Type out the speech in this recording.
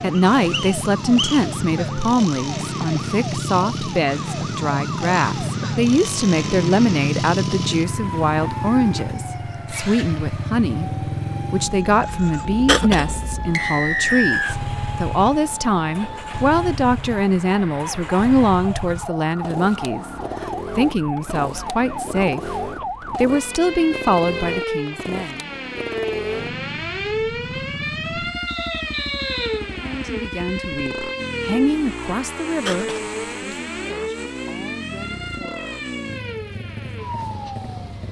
At night, they slept in tents made of palm leaves on thick, soft beds of dried grass. They used to make their lemonade out of the juice of wild oranges, sweetened with honey, which they got from the bees' nests in hollow trees. Though all this time, while the doctor and his animals were going along towards the land of the monkeys, thinking themselves quite safe, they were still being followed by the king's men. And he began to weep. Hanging across the river,